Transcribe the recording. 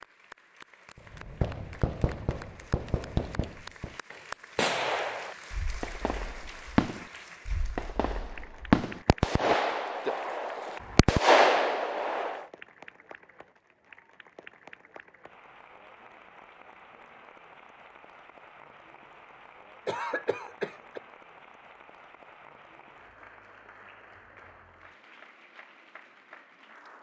(no speech)